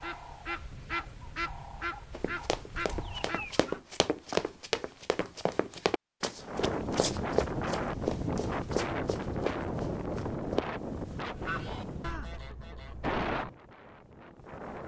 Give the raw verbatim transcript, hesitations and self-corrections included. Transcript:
(no speech)